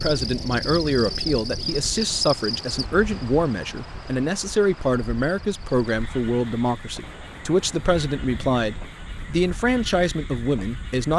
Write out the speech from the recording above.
President my earlier appeal that he assists suffrage as an urgent war measure and a necessary part of America's program for world democracy, to which the President replied, "The enfranchisement of women is not